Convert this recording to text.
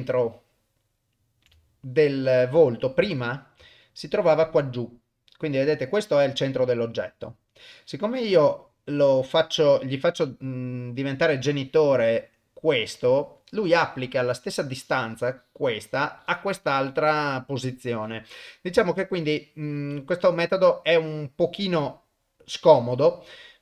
del volto prima si trovava qua giù, quindi vedete questo è il centro dell'oggetto. Siccome io gli faccio diventare genitore questo, lui applica la stessa distanza, questa, a quest'altra posizione. Diciamo che quindi questo metodo è un pochino scomodo,